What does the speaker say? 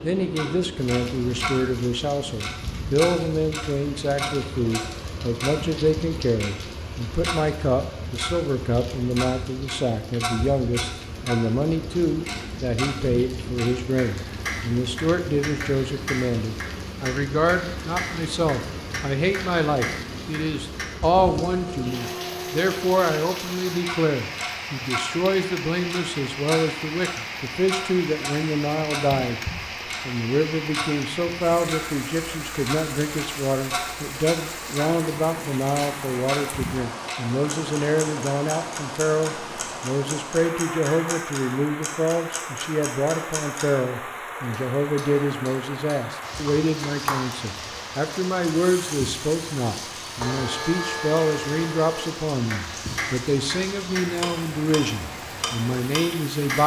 Then he gave this command to the steward of his household: fill the men's grain sacks with food, as much as they can carry, and put my cup, the silver cup, in the mouth of the sack of the youngest, and the money too that he paid for his grain. And the steward did as Joseph commanded. I regard not myself. I hate my life. It is all one to me. Therefore I openly declare, he destroys the blameless as well as the wicked. The fish too that were in the Nile died, and the river became so foul that the Egyptians could not drink its water. It dug round about the Nile for water to drink. And Moses and Aaron had gone out from Pharaoh. Moses prayed to Jehovah to remove the frogs which he had brought upon Pharaoh, and Jehovah did as Moses asked. He waited my counsel. After my words they spoke not, and my speech fell as raindrops upon them. But they sing of me now in derision, and my name is a